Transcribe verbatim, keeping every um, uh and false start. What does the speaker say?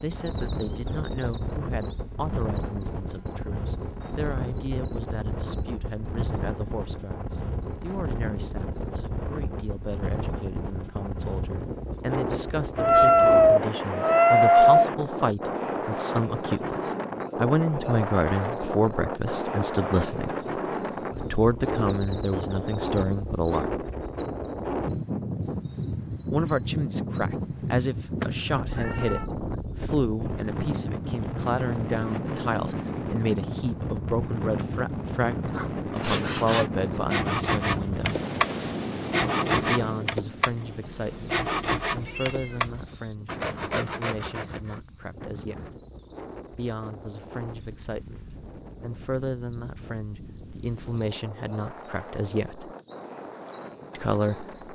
They said that they did not know who had authorized the movements of the troops. Their idea was that a dispute had arisen at the horse guards. The ordinary sapper was a great deal better educated than the common soldier, and they discussed the particular conditions of the possible fight with some acuteness. I went into my garden before breakfast and stood listening. Toward the common there was nothing stirring but a lark. One of our chimneys cracked, as if a shot had hit it, flew, and a piece of it came clattering down the tiles and made a heap of broken red fra- fragments upon the flower bed behind my sunny window. Beyond was a fringe of excitement, and further than that fringe, information had not crept as yet. Beyond was a fringe of excitement, and further than that fringe, the inflammation had not crept as yet. Color